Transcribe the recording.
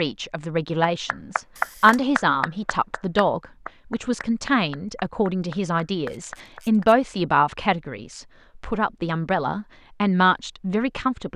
breach of the regulations. Under his arm he tucked the dog, which was contained, according to his ideas, in both the above categories, put up the umbrella, and marched very comfortably